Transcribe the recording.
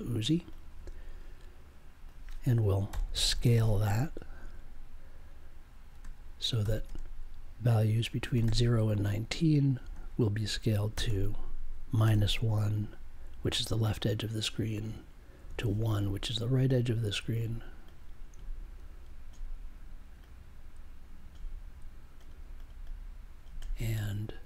Uzi. And we'll scale that so that values between 0 and 19 will be scaled to -1, which is the left edge of the screen, to 1, which is the right edge of the screen. And